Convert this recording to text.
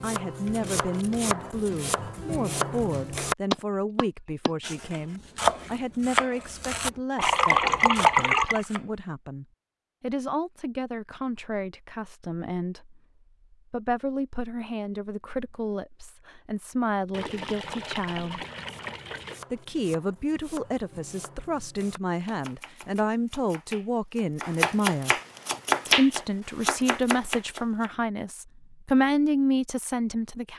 I had never been more blue, more bored than for a week before she came. I had never expected less that anything pleasant would happen. It is altogether contrary to custom, But Beverly put her hand over the critical lips and smiled like a guilty child. The key of a beautiful edifice is thrust into my hand, and I'm told to walk in and admire. Instant received a message from Her Highness, commanding me to send him to the